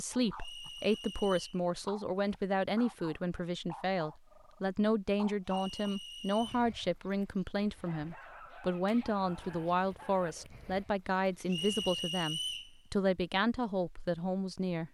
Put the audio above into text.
sleep, ate the poorest morsels, or went without any food when provision failed. Let no danger daunt him, no hardship wring complaint from him, but went on through the wild forest, led by guides invisible to them, till they began to hope that home was near.